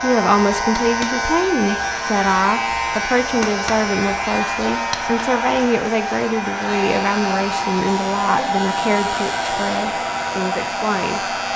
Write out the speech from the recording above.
"You have almost completed your painting," said I, approaching the observant more closely, and surveying it with a greater degree of admiration and delight than I cared to express, and was explained.